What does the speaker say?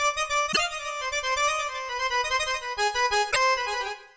(no speech)